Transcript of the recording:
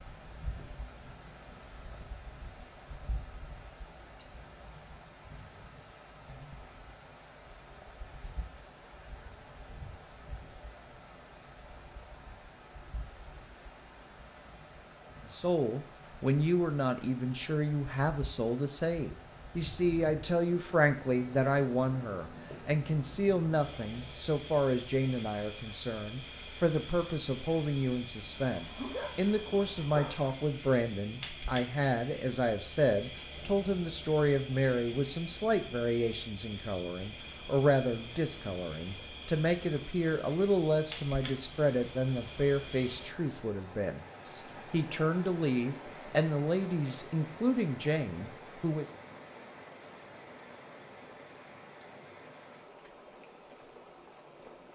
Soul when you are not even sure you have a soul to save. You see, I tell you frankly that I won her, and conceal nothing, so far as Jane and I are concerned, for the purpose of holding you in suspense. In the course of my talk with Brandon, I had, as I have said, told him the story of Mary with some slight variations in coloring, or rather discoloring, to make it appear a little less to my discredit than the bare-faced truth would have been. He turned to leave, and the ladies, including Jane, who was...